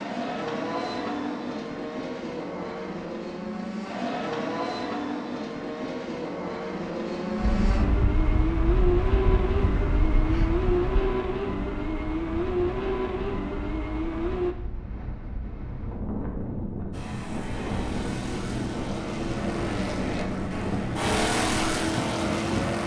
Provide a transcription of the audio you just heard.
(no speech)